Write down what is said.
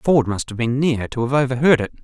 Ford must have been near to have overheard it.